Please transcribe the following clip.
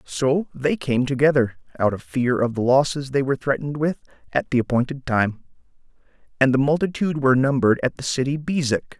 So they came together, out of fear of the losses they were threatened with, at the appointed time. And the multitude were numbered at the city Bezek,